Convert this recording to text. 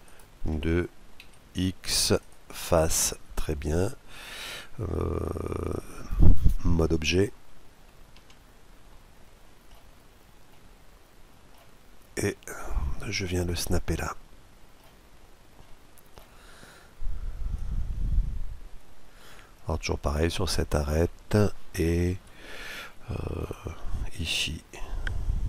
de X face, très bien. Mode objet. Et je viens le snapper là. Alors toujours pareil sur cette arête et ici.